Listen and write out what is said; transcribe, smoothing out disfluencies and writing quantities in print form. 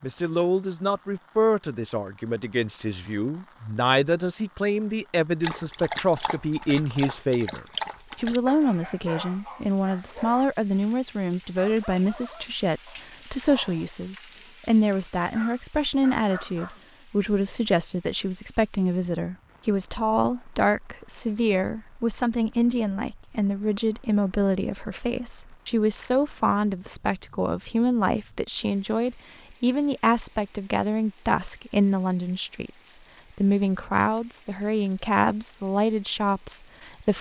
Mr. Lowell does not refer to this argument against his view, neither does he claim the evidence of spectroscopy in his favor. She was alone on this occasion, in one of the smaller of the numerous rooms devoted by Mrs. Touchett to social uses, and there was that in her expression and attitude which would have suggested that she was expecting a visitor. He was tall, dark, severe, with something Indian-like in the rigid immobility of her face. She was so fond of the spectacle of human life that she enjoyed even the aspect of gathering dusk in the London streets, the moving crowds, the hurrying cabs, the lighted shops, the